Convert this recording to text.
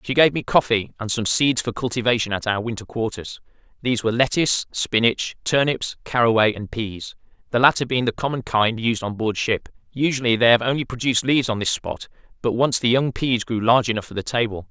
She gave me coffee and some seeds for cultivation at our winter quarters. These were lettuce, spinach, turnips, caraway and peas, the latter being the common kind used on board ship. Usually they have only produced leaves on this spot, but once the young peas grew large enough for the table,